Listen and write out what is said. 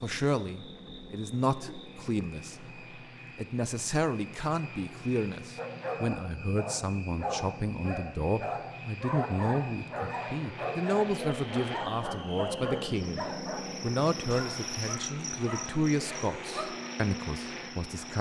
For surely it is not cleanness. It necessarily can't be clearness. When I heard someone chopping on the door, I didn't know who it could be. The nobles were forgiven afterwards by the king, who now turned his attention to the victorious Scots. Granicus was discovered